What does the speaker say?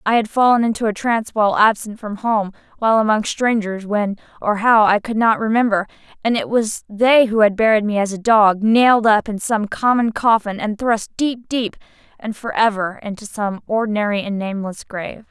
I had fallen into a trance while absent from home, while among strangers, when or how I could not remember, and it was they who had buried me as a dog, nailed up in some common coffin and thrust deep, and forever into some ordinary and nameless grave.